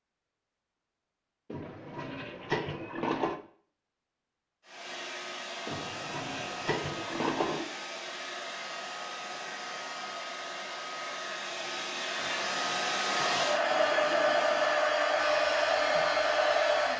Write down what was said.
(no speech)